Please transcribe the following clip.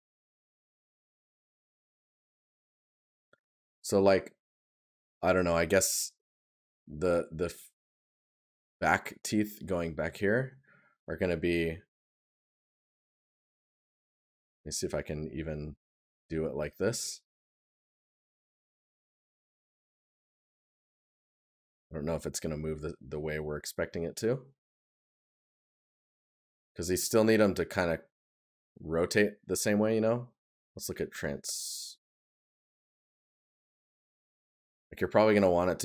So like, I don't know, I guess the back teeth going back here are going to be, let me see if I can even do it like this. I don't know if it's going to move the way we're expecting it to, because you still need them to kind of rotate the same way, you know. Let's look at like you're probably going to want it to